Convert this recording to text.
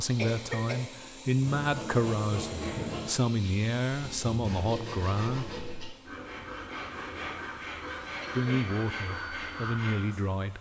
passing their time in mad carousing, some in the air, some on the hot ground, bringing water of a nearly dried